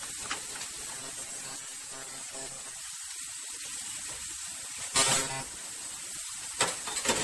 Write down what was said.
(no speech)